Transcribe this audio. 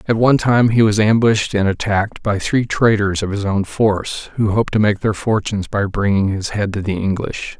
At one time, he was ambushed and attacked by 3 traitors of his own force, who hoped to make their fortunes by bringing his head to the English.